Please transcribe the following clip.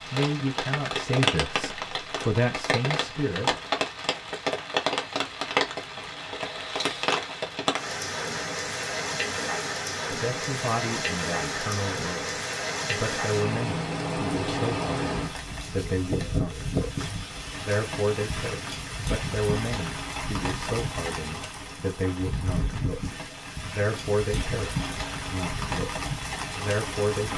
No, you cannot say this, for that same spirit possessed your body in that eternal world. But there were many who were so hard that they would not look. Therefore they perished. But there were many who were so hardened that they would not look. Therefore they perished, not look. Therefore they